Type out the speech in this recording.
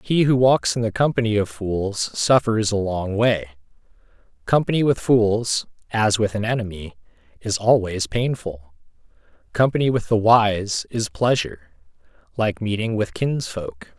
He who walks in the company of fools suffers a long way. Company with fools, as with an enemy, is always painful. Company with the wise is pleasure, like meeting with kinsfolk.